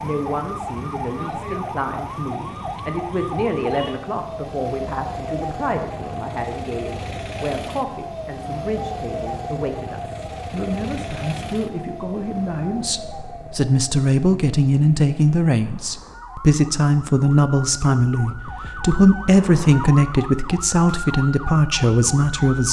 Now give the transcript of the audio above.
No one seemed in the least inclined to move, and it was nearly 11 o'clock before we passed into the private room I had engaged, where coffee and some bridge tables awaited us. "You'll never stand still if you call him names," said Mr. Rabel, getting in and taking the reins. Busy time for the Nubbles family, to whom everything connected with Kit's outfit and departure was matter of